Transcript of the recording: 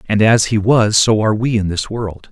And as he was, so are we in this world.